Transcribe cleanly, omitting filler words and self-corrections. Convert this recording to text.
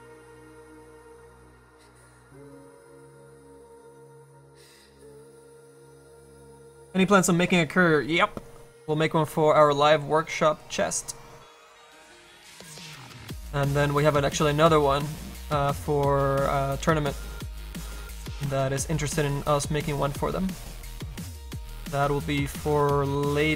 Any plans on making a courier? Yep. We'll make one for our live workshop chest. And then we have actually another one for a tournament that is interested in us making one for them. That will be for late